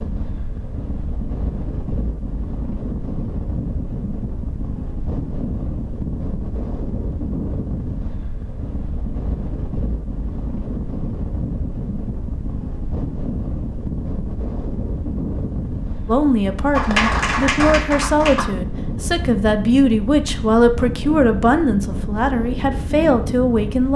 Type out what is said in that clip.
Lonely apartment deplored her solitude, sick of that beauty which, while it procured abundance of flattery, had failed to awaken love.